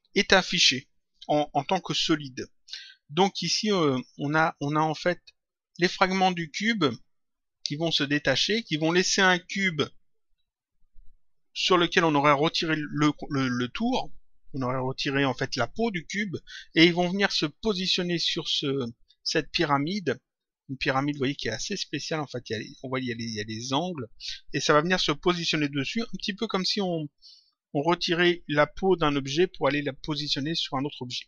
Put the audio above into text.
est affiché en tant que solide. Donc ici, on a en fait les fragments du cube qui vont se détacher, qui vont laisser un cube sur lequel on aurait retiré le tour, on aurait retiré en fait la peau du cube, et ils vont venir se positionner sur cette pyramide, une pyramide, vous voyez, qui est assez spéciale, en fait, on voit il y a des angles, et ça va venir se positionner dessus, un petit peu comme si on retirait la peau d'un objet pour aller la positionner sur un autre objet.